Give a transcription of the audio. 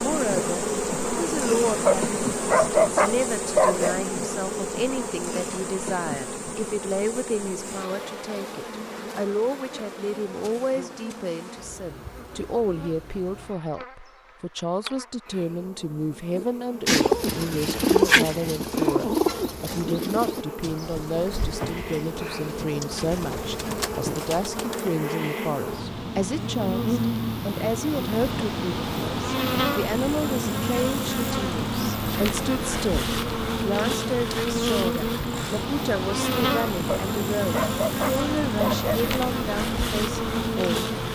Moreover, it was a law of Confucius never to deny himself of anything that he desired, if it lay within his power to take it, a law which had led him always deeper into sin. To all he appealed for help, for Charles was determined to move heaven and earth to rescue his mother and Flora, but he did not depend on those distant relatives and friends so much as the dusky friends in the forest. As it chanced, and as he had hoped would be the case, the animal was strangely loose, and stood still, glanced over his shoulder. Laputa was still running and arose, pouring a rush headlong down the face of the fall,